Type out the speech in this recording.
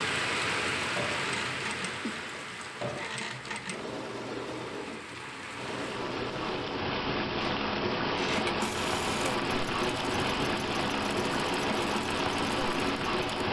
(no speech)